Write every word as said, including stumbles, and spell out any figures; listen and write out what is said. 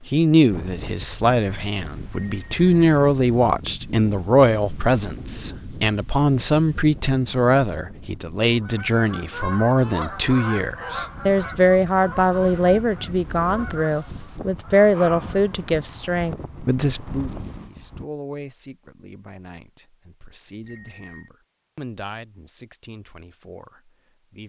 He knew that his sleight of hand would be too narrowly watched in the royal presence, and upon some pretense or other, he delayed the journey for more than two years. There's very hard bodily labor to be gone through, with very little food to give strength. With this booty, he stole away secretly by night and proceeded to Hamburg. The woman died in sixteen twenty-four.